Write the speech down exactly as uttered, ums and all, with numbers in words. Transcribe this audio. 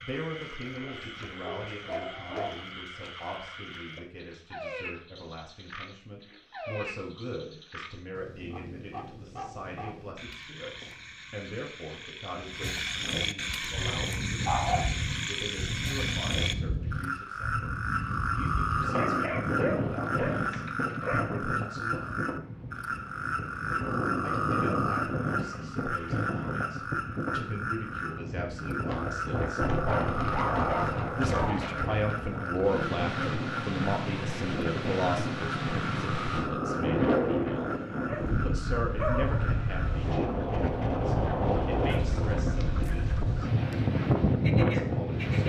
They were the criminals to generality of all time, and were so obstinately wicked as to deserve everlasting punishment, more so good as to merit being admitted into the society of blessed spirits, and therefore that God is gracious and ready to allow them to that they may purify at certain degrees of suffering. Do you think your sins can ever be without hands, and repentance and love? I don't think it'll happen when you cease to praise the hearts, which have been ridiculed as absolute nonsense. This produced a triumphant roar of laughter from the motley assembly of philosophers, princes, and prelates, male and female. But, sir, it never can have any general influence. It may express some religions.